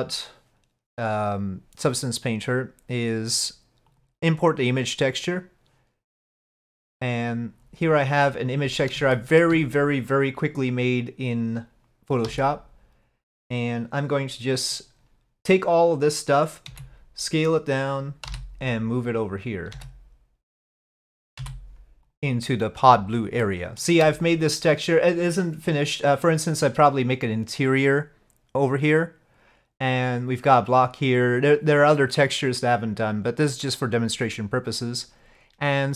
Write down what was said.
Substance Painter is import the image texture. And here I have an image texture I very quickly made in Photoshop. And I'm going to just take all of this stuff, scale it down, and move it over here into the pod blue area. See, I've made this texture. It isn't finished. For instance, I'd probably make an interior over here. And we've got a block here. There are other textures that I haven't done, but this is just for demonstration purposes. And